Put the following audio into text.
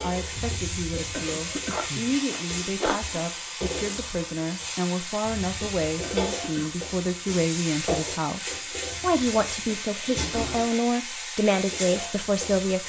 I expected he would appeal. Immediately they packed up, secured the prisoner, and were far enough away from the scene before the curé re-entered his house. "Why do you want to be so hateful, Eleanor?" demanded Grace before Sylvia